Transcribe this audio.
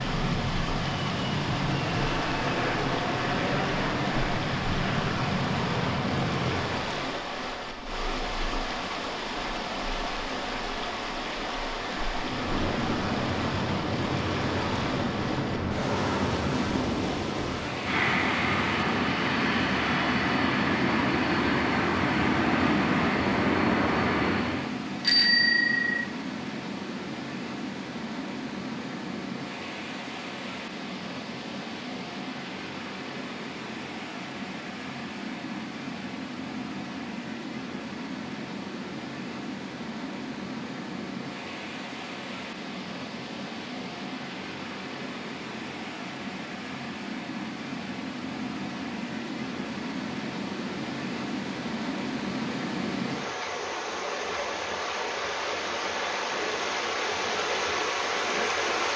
(no speech)